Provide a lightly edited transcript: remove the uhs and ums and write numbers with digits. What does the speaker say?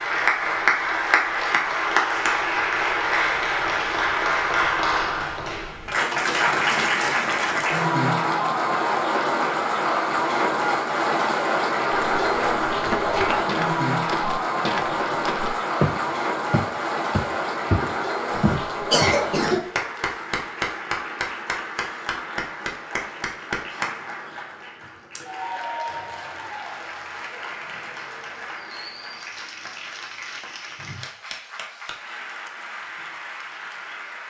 (no speech)